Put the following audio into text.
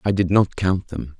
I did not count them.